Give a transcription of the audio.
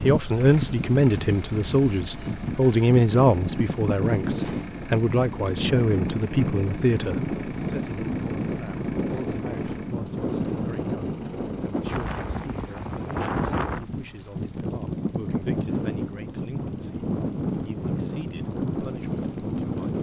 He often earnestly commended him to the soldiers, holding him in his arms before their ranks, and would likewise show him to the people in the theatre.